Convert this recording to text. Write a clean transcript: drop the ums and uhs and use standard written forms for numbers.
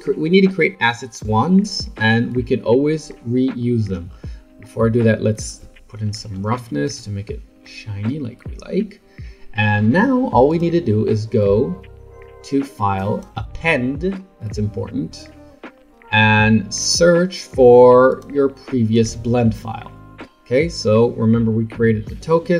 we need to create assets once, and we can always reuse them. Before I do that, let's put in some roughness to make it shiny like we like. And now all we need to do is go to File, Append, that's important, and search for your previous blend file. Okay, so remember we created the token.